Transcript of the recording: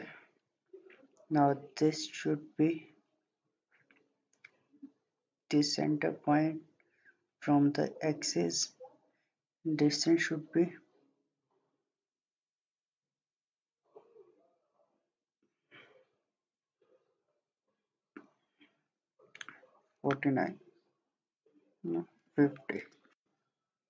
Now this should be the center point from the axis. Distance should be $49, no, $50.